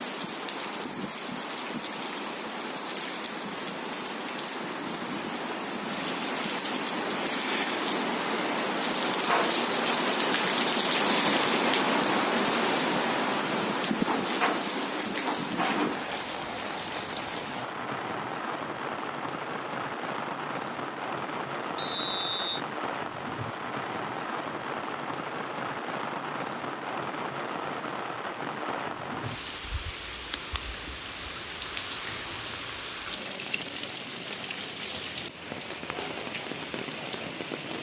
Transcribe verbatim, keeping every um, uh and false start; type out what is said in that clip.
(no speech)